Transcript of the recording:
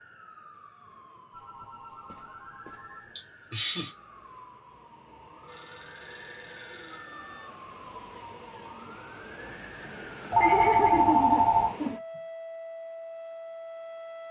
(no speech)